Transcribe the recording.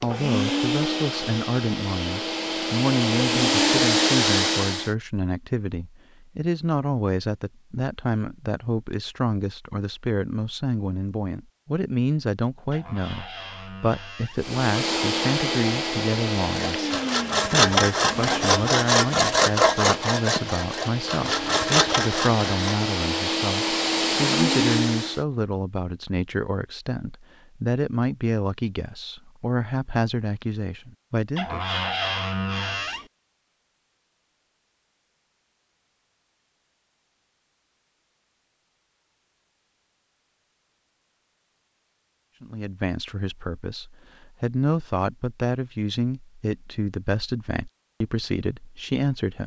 Although, to restless and ardent minds, morning may be the fitting season for exertion and activity, it is not always at that time that hope is strongest or the spirit most sanguine and buoyant. What it means I don't quite know, but if it lasts we shan't agree to get along. Then there's the question whether I mightn't have brought all this about myself. As to the fraud on Madeline herself, his visitor knew so little about its nature or extent that it might be a lucky guess, or a haphazard accusation. By dint of advanced for his purpose, had no thought but that of using it to the best advantage. He proceeded. She answered him.